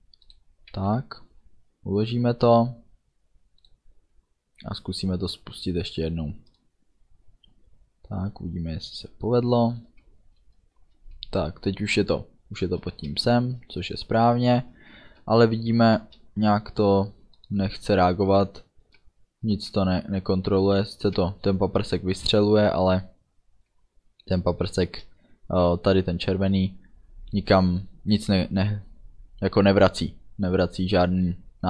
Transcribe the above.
Tak, uložíme to a zkusíme to spustit ještě jednou. Tak, uvidíme, jestli se povedlo. Tak, teď už je to pod tím psem, což je správně, ale vidíme, nějak to nechce reagovat, nic to nekontroluje, sice to ten paprsek vystřeluje, ale ten paprsek, tady ten červený, nikam nic jako nevrací žádný